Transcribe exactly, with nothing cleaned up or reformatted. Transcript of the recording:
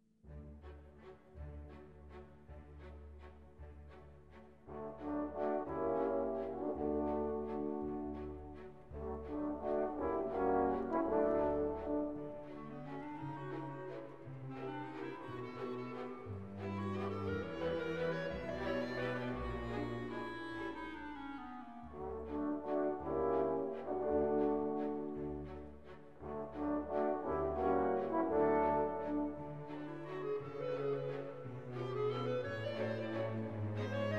(no speech)